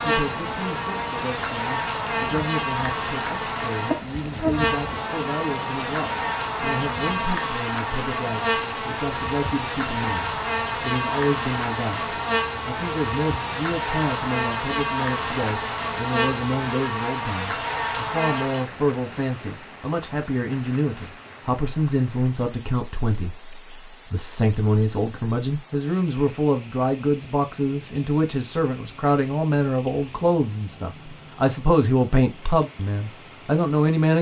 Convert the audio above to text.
그래서 특히 그렇구나. 부정의 종합회가 even things that provide us as well. And I have one principle in my public life which I would like you to keep in mind. It has always been my God. I think there's more real talent among our public medics today than there was among those of old times. A far more fertile fancy, a much happier ingenuity. Hopperson's influence ought to count 20. The sanctimonious old curmudgeon. His rooms were full of dry goods boxes, into which his servant was crowding all manner of old clothes and stuff. I suppose he will paint pub man. I don't know any man